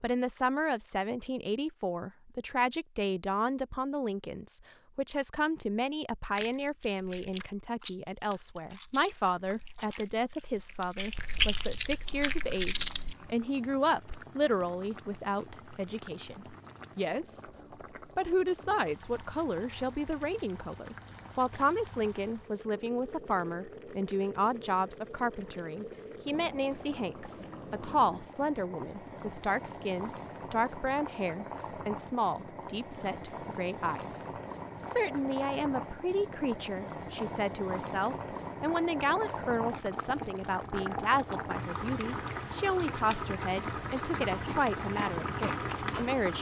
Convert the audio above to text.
But in the summer of 1784, the tragic day dawned upon the Lincolns, which has come to many a pioneer family in Kentucky and elsewhere. My father, at the death of his father, was but 6 years of age, and he grew up, literally, without education. Yes, but who decides what color shall be the reigning color? While Thomas Lincoln was living with a farmer and doing odd jobs of carpentering, he met Nancy Hanks, a tall, slender woman with dark skin, dark brown hair, and small, deep-set gray eyes. "Certainly I am a pretty creature," she said to herself, and when the gallant colonel said something about being dazzled by her beauty, she only tossed her head and took it as quite a matter of course. A marriage